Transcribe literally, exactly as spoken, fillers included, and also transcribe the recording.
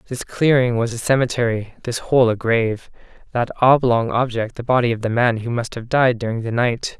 This clearing was a cemetery, this hole a grave, that oblong object the body of the man who must have died during the night.